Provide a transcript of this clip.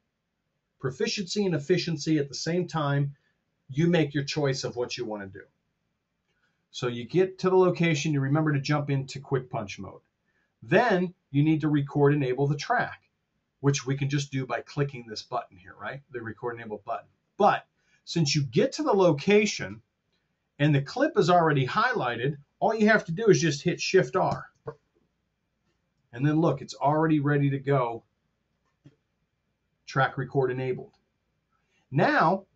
Proficiency and efficiency at the same time. You make your choice of what you want to do. So you get to the location, you remember to jump into quick punch mode. Then you need to record enable the track, which we can just do by clicking this button here, right? The record enable button. But since you get to the location and the clip is already highlighted, all you have to do is just hit Shift R. And then look, it's already ready to go. Track record enabled. Now